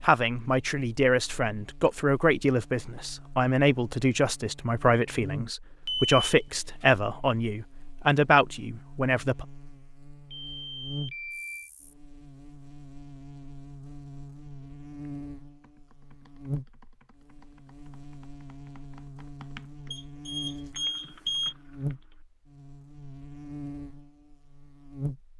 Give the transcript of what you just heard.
Having, my truly dearest friend, got through a great deal of business, I am enabled to do justice to my private feelings, which are fixed, ever, on you, and about you, whenever the